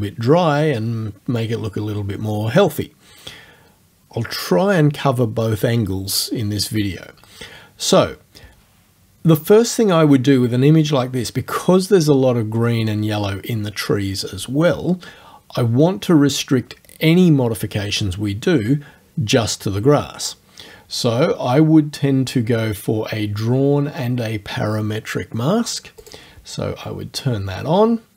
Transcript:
bit dry and make it look a little bit more healthy. I'll try and cover both angles in this video. So the first thing I would do with an image like this, because there's a lot of green and yellow in the trees as well, I want to restrict any modifications we do just to the grass. So I would tend to go for a drawn and a parametric mask. So I would turn that on